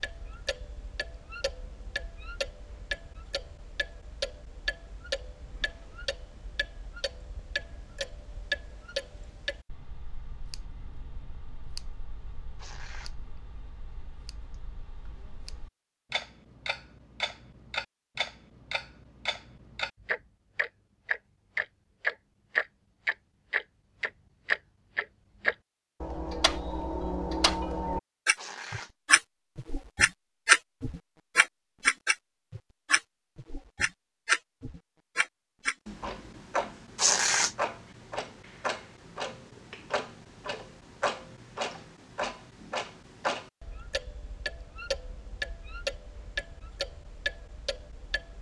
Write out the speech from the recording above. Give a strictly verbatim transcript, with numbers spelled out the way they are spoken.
(no speech)